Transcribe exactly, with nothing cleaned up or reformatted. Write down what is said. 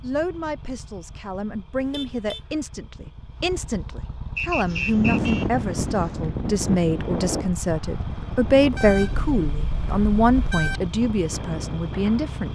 Load my pistols, Callum, and bring them hither instantly. Instantly! Callum, whom nothing ever startled, dismayed, or disconcerted, obeyed very coolly. On the one point, a dubious person would be indifferent.